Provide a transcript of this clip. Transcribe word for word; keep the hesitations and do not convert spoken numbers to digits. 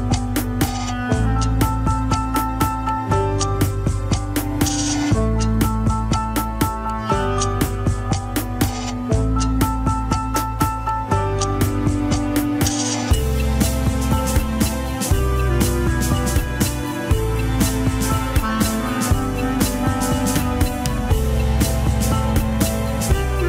(no speech)